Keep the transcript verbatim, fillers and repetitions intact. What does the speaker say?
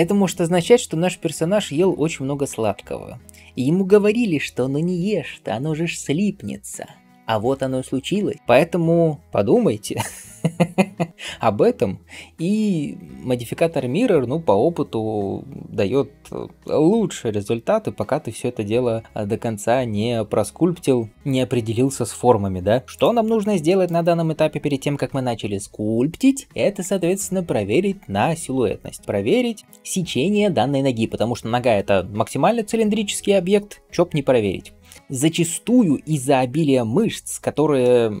Это может означать, что наш персонаж ел очень много сладкого. И ему говорили, что ну не ешь-то, оно же ж слипнется. А вот оно и случилось. Поэтому подумайте об этом. И модификатор Mirror, ну, по опыту дает лучшие результаты, пока ты все это дело до конца не проскульптил, не определился с формами, да? Что нам нужно сделать на данном этапе перед тем, как мы начали скульптить? Это, соответственно, проверить на силуэтность. Проверить сечение данной ноги, потому что нога это максимально цилиндрический объект, чё б не проверить. Зачастую из-за обилия мышц, которые